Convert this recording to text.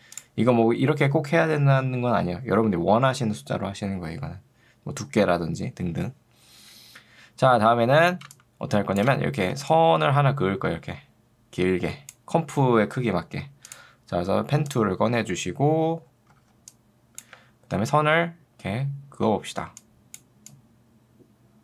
이거 뭐 이렇게 꼭 해야 된다는 건 아니에요. 여러분들이 원하시는 숫자로 하시는 거예요. 이거는 뭐 두께라든지 등등. 자, 다음에는 어떻게 할 거냐면 이렇게 선을 하나 그을 거예요. 이렇게 길게 컴프의 크기에 맞게. 자, 그래서 펜 툴을 꺼내 주시고 그 다음에 선을 이렇게 그어 봅시다.